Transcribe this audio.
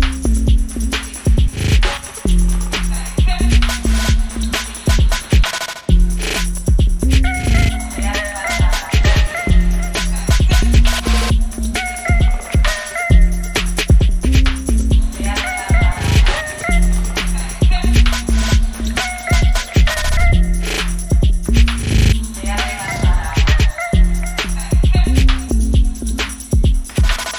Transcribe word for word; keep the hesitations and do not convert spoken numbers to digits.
(no speech)